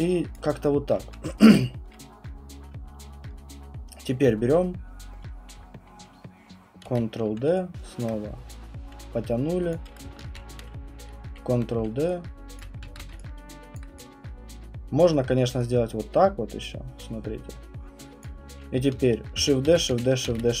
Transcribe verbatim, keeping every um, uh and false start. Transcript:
И как-то вот так. Теперь берем контрол дэ, снова потянули, контрол дэ. Можно, конечно, сделать вот так вот еще, смотрите. И теперь Shift-D, Shift-D, Shift-D,